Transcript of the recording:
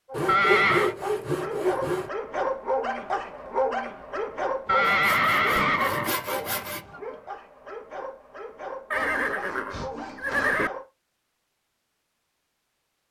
(no speech)